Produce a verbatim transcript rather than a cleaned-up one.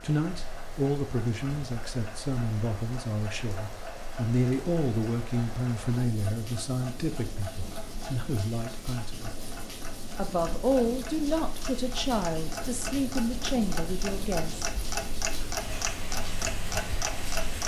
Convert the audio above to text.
Tonight, all the provisions except some bottles are ashore, and nearly all the working paraphernalia of the scientific people. No light matter. Above all, do not put a child to sleep in the chamber with your guest.